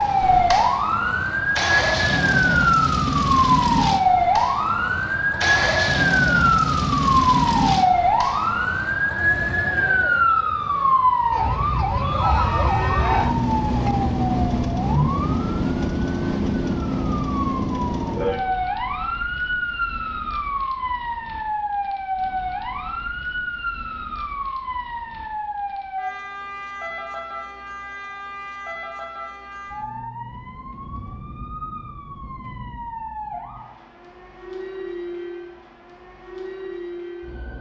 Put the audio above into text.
(no speech)